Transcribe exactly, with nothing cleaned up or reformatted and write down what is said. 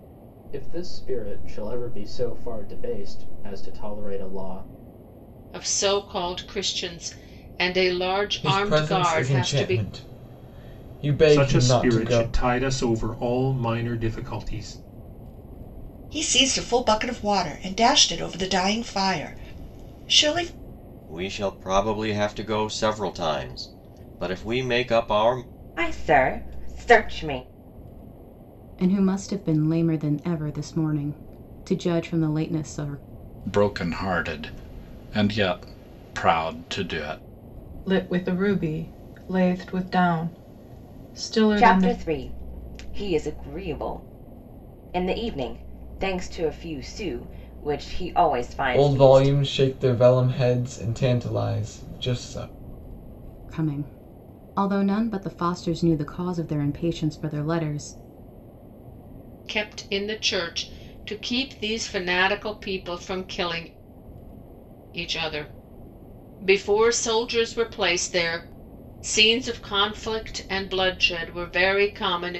If this spirit shall ever be so far debased as to tolerate a law of so-called Christians, and a large His armed guard has to be... You beg Such a spirit should tide us over all minor difficulties. He seized a full bucket of water and dashed it over the dying fire. Surely... We shall probably have to go several times, but if we make up our... Aye, sir. Search me. And who must have been lamer than ever this morning, to judge from the lateness of her... Broken-hearted, and yet proud to do it. Lit with a ruby, lathed with down. Stiller Chapter than the... three. He is agreeable. In the evening, thanks to a few sous, which he always finds Old used. Volumes shake their vellum heads and tantalize, just so. Coming. Although none but the Fosters knew the cause of their impatience for their letters. Kept in the church to keep these fanatical people from killing each other. Before soldiers were placed there, scenes of conflict and bloodshed were very common